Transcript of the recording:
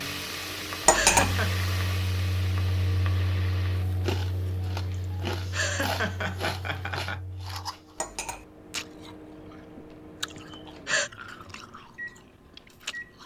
(no speech)